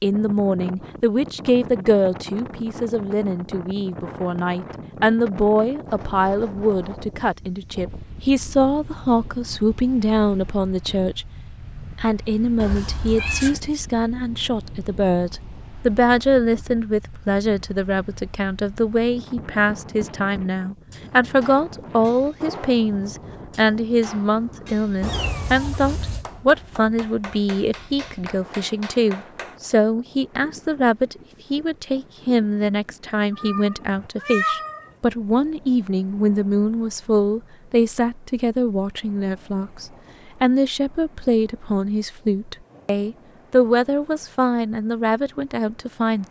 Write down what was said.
In the morning the witch gave the girl 2 pieces of linen to weave before night, and the boy a pile of wood to cut into chips. He saw the hawk swooping down upon the church, and in a moment he had seized his gun and shot at the bird. The badger listened with pleasure to the rabbit's account of the way he passed his time now, and forgot all his pains and his month's illness, and thought what fun it would be if he could go fishing too. So he asked the rabbit if he would take him the next time he went out to fish. But one evening when the moon was full, they sat together watching their flocks, and the shepherd played upon his flute. The weather was fine, and the rabbit went out to find